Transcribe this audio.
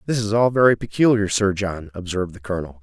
"This is all very peculiar, Sir John," observed the colonel.